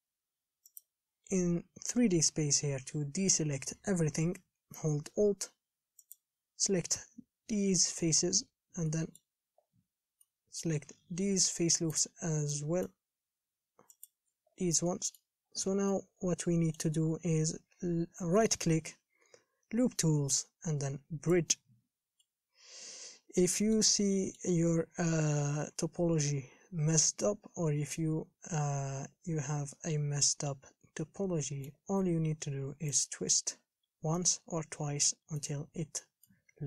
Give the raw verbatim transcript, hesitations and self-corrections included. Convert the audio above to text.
in three D space here to deselect everything, hold Alt, select these faces, and then select these face loops as well, these ones. So now what we need to do is right click, loop tools, and then bridge. If you see your uh, topology messed up, or if you uh, you have a messed up topology, all you need to do is twist once or twice until it